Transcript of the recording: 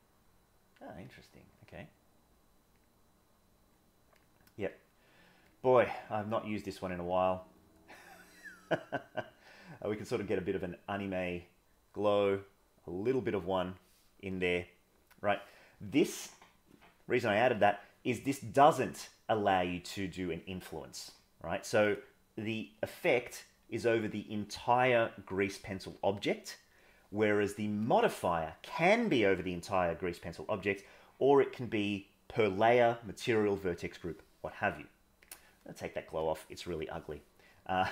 Oh, interesting. Okay. Yep. Boy, I've not used this one in a while. We can sort of get a bit of an anime glow, a little bit of one in there, right? This reason I added that is this doesn't allow you to do an influence, right? So the effect is over the entire grease pencil object, whereas the modifier can be over the entire grease pencil object, or it can be per layer, material, vertex group, what have you. I'll take that glow off. It's really ugly.